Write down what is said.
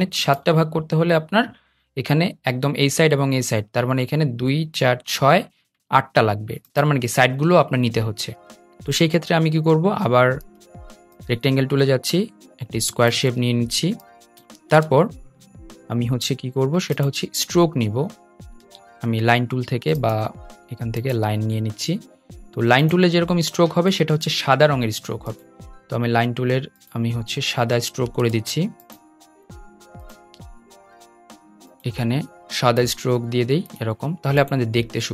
7টা ভাগ করতে হলে আপনার এখানে একদম এই সাইড এবং এই সাইড, তার মানে এখানে 2, 4, 6, 8টা লাগবে। তার মানে কি সাইডগুলো আপনার নিতে হচ্ছে। তো সেই ক্ষেত্রে আমি কি করব, আবার রেক্ট্যাঙ্গেল টুলে যাচ্ছি, একটি স্কোয়ার শেপ নিয়ে নিচ্ছি। তারপর আমি কি করব, সেটা স্ট্রোক নিব। আমি লাইন টুল থেকে বা এখান থেকে লাইন নিয়ে নিচ্ছি। তো লাইন টুলে যেরকম স্ট্রোক হবে সেটা সাদা রঙের স্ট্রোক হবে। তো আমি লাইন টুলের সাদা স্ট্রোক করে দিচ্ছি। এখানে সাদা স্ট্রোক দিয়ে দেই এরকম, তাহলে আপনাদের দেখতে